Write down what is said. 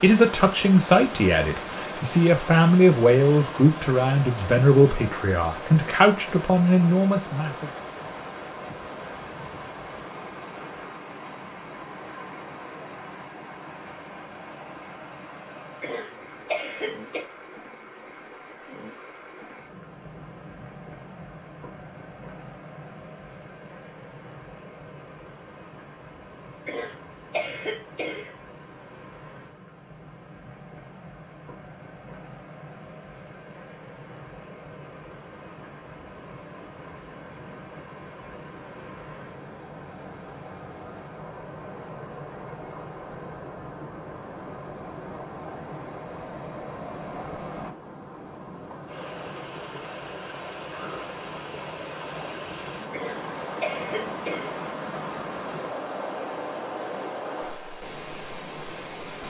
It is a touching sight, he added, to see a family of whales grouped around its venerable patriarch and couched upon an enormous mass of...